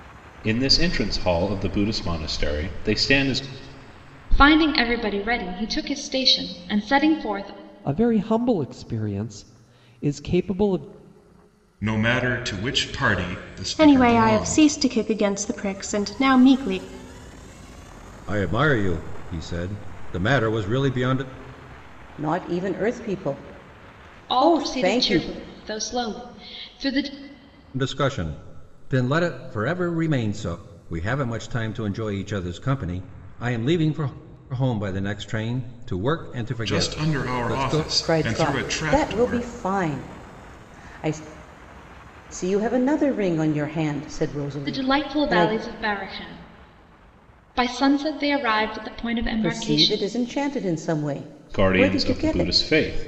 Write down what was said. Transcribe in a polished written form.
In this entrance hall of the Buddhist monastery, they stand as... Finding everybody ready, he took his station, and setting forth... A very humble experience is capable of... No matter to which party the speaker belongs. Anyway, I have ceased to kick against the pricks, and now meekly... I admire you, he said. The matter was really beyond it. Not even Earth people. All proceeded cheerfully, though slowly, through the... Discussion. Then let it forever remain so. We haven't much time to enjoy each other's company. I am leaving for home by the next train, to work and to forget. Just under our office, and through a trap door. That will be fine. I see you have another ring on your hand, said Rosalie. The delightful valleys of Barakhan. By sunset they arrived at the point of embarkation. Perceive it is enchanted in some way. Guardians of the Buddhist faith.